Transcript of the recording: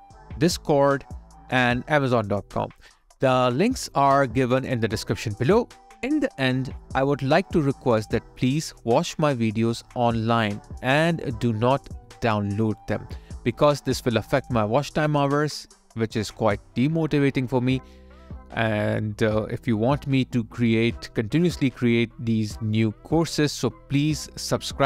Discord, and Amazon.com. The links are given in the description below. In the end, I would like to request that please watch my videos online and do not download them, because this will affect my watch time hours, which is quite demotivating for me. And if you want me to continuously create these new courses, so please subscribe.